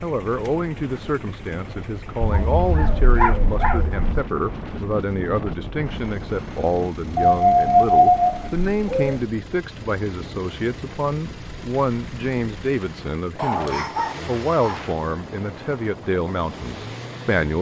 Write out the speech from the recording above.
However, owing to the circumstance of his calling all his terriers Mustard and Pepper, without any other distinction except old and young and little, the name came to be fixed by his associates upon one James Davidson of Hindley, a wild farm in the Teviotdale Mountains. Spaniel